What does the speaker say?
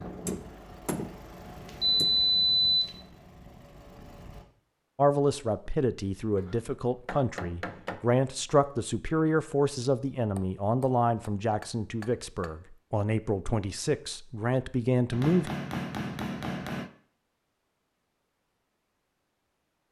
Marvelous rapidity through a difficult country, Grant struck the superior forces of the enemy on the line from Jackson to Vicksburg. On April 26, Grant began to move